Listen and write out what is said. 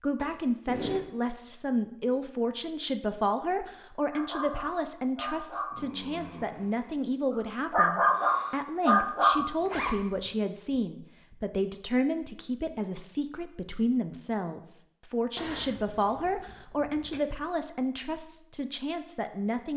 Go back and fetch it, lest some ill fortune should befall her, or enter the palace and trust to chance that nothing evil would happen. At length she told the queen what she had seen, but they determined to keep it as a secret between themselves. Fortune should befall her, or enter the palace and trust to chance that nothing